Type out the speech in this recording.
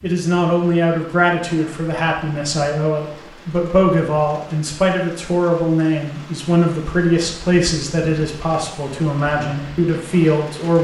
It is not only out of gratitude for the happiness I owe it, but Bougival, in spite of its horrible name, is one of the prettiest places that it is possible to imagine. Fields or